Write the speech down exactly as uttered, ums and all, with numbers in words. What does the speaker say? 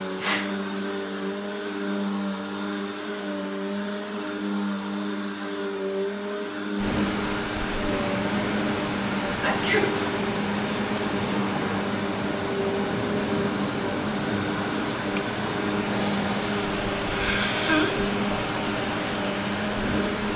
That's true.